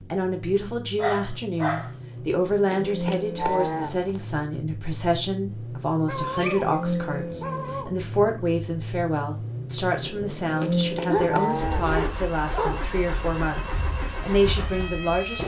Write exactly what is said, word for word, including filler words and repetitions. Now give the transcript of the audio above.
And on a beautiful June afternoon, the Overlanders headed towards the setting sun in a procession of almost a hundred ox carts, and the fort waved them farewell. Starts from the Sound should have their own supplies to last them three or four months, and they should bring the largest